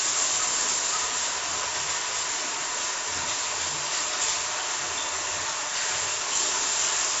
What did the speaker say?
(no speech)